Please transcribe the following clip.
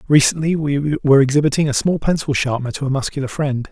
Recently, we were exhibiting a small pencil sharpener to a muscular friend.